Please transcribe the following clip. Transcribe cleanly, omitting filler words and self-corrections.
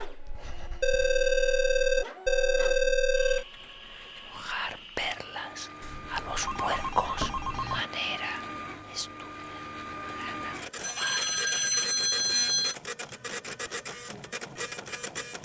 Mojar perlas a los puercos. Manera estúpida para actuar.